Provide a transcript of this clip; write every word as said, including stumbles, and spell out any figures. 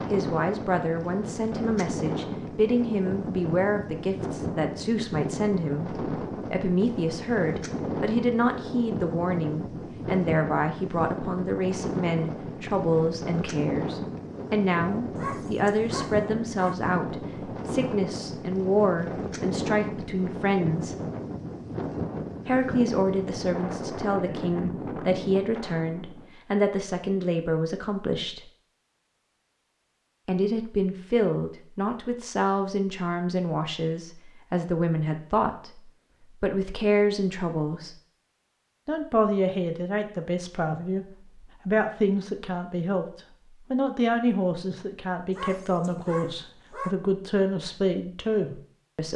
His wise brother once sent him a message, bidding him beware of the gifts that Zeus might send him. Epimetheus heard, but he did not heed the warning, and thereby he brought upon the race of men troubles and cares. And now the others spread themselves out, sickness and war and strife between friends. Heracles ordered the servants to tell the king that he had returned, and that the second labor was accomplished. And it had been filled not with salves and charms and washes, as the women had thought, but with cares and troubles. Don't bother your head, it ain't the best part of you, about things that can't be helped. We're not the only horses that can't be kept on the course with a good turn of speed too.